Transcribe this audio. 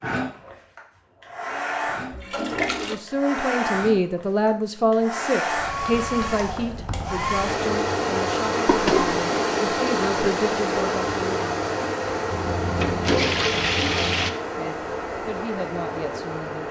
It was soon plain to me that the lad was falling sick, hastened by heat, exhaustion, and the shock of the rain, the fever predicted by Dr. Livingstone. But he had not yet surrendered.